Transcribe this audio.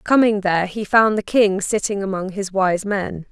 Coming there, he found the king sitting among his wise men.